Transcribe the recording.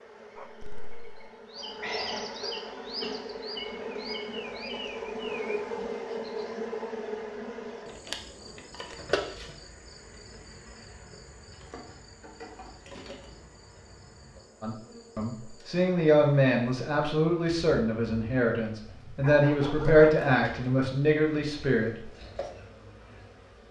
Seeing the young man was absolutely certain of his inheritance, and that he was prepared to act in the most niggardly spirit.